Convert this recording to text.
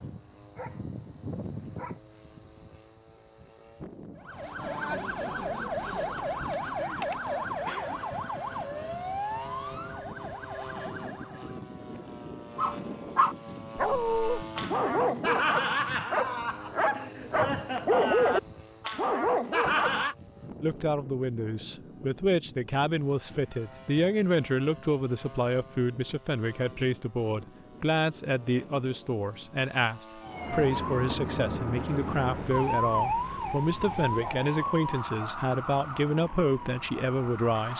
Looked out of the windows, with which the cabin was fitted. The young inventor looked over the supply of food Mr. Fenwick had placed aboard, glanced at the other stores, and asked, praised for his success in making the craft go at all, for Mr. Fenwick and his acquaintances had about given up hope that she ever would rise.